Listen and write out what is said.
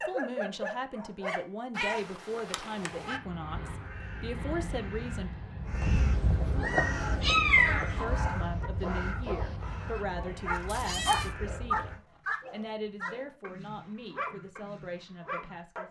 full moon shall happen to be but one day before the time of the equinox, the aforesaid reason first month of the new year, but rather to the last of the preceding, and that it is therefore not meet for the celebration of the Paschal